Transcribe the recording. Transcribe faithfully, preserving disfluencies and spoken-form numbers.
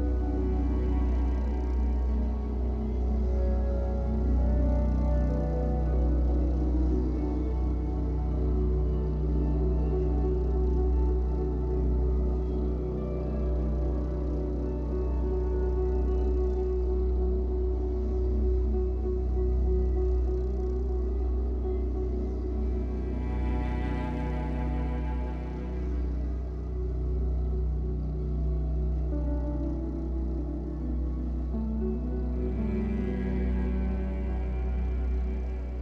(no speech)